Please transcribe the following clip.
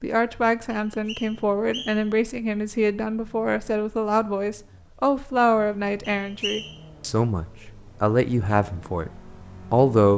The arch-wag Samson came forward, and embracing him as he had done before, said with a loud voice, "O flower of knight errantry!" "So much I'll let you have him for it, although